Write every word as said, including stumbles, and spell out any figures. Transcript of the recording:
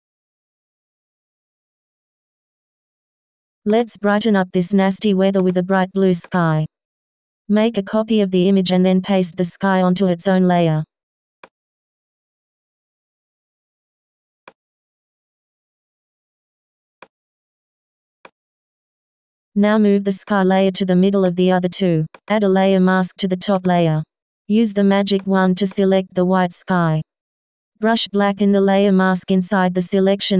Let's brighten up this nasty weather with a bright blue sky. Make a copy of the image and then paste the sky onto its own layer. Now move the sky layer to the middle of the other two. Add a layer mask to the top layer. Use the magic wand to select the white sky. Brush black in the layer mask inside the selection